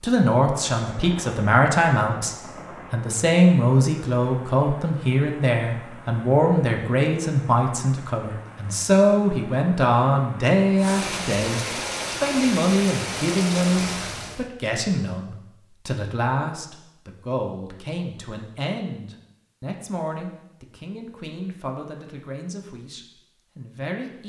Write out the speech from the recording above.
To the north shone the peaks of the Maritime Alps, and the same rosy glow coated them here and there, and warmed their greys and whites into colour. And so he went on day after day, spending money and giving money, but getting none, till at last the gold came to an end. Next morning the king and queen followed the little grains of wheat, and very